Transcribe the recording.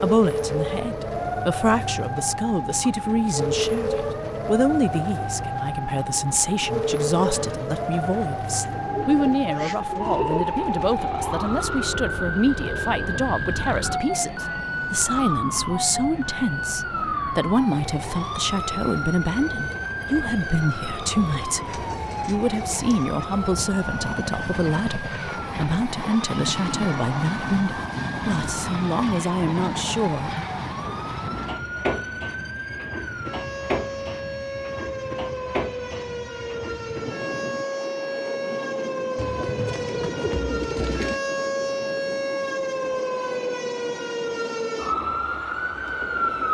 A bullet in the head, a fracture of the skull, the seat of reason shattered. With only these can I compare the sensation which exhausted and left me voiceless. We were near a rough wall, and it appeared to both of us that unless we stood for immediate fight, the dog would tear us to pieces. The silence was so intense that one might have thought the chateau had been abandoned. You had been here 2 nights ago. You would have seen your humble servant at the top of a ladder, about to enter the chateau by that window. But so long as I am not sure...